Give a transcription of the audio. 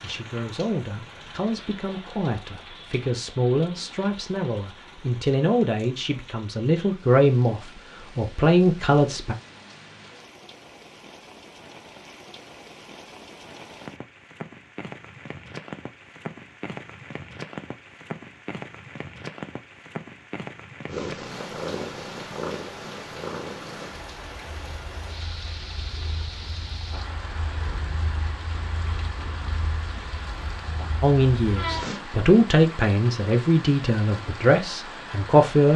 As she grows older, colours become quieter, figures smaller, stripes narrower, until in old age she becomes a little grey moth or plain coloured speck. Long in years, but all take pains that every detail of the dress and coiffure